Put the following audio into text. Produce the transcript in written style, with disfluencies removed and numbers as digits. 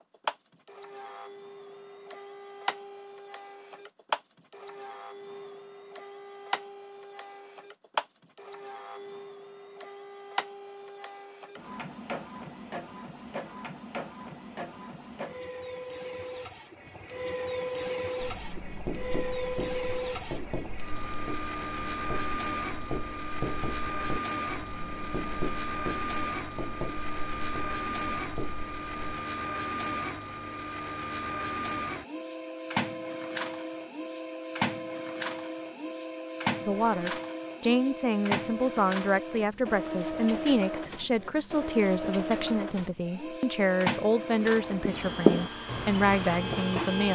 The water. Jane sang this simple song directly after breakfast, and the Phoenix shed crystal tears of affectionate sympathy. Chairs, old fenders and picture frames, and ragtag hanging from nails.